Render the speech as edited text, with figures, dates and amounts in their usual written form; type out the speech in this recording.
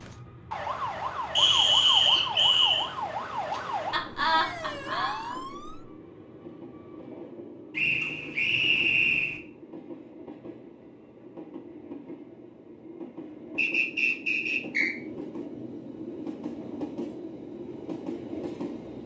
(no speech)